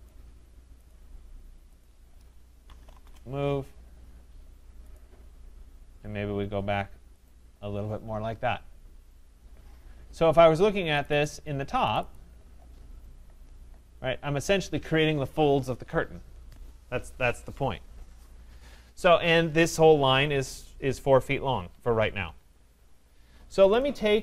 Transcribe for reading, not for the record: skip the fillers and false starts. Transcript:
Move. And maybe we go back a little bit more like that. So if I was looking at this in the top, right, I'm essentially creating the folds of the curtain. That's the point. So, and this whole line is 4 feet long for right now. So let me take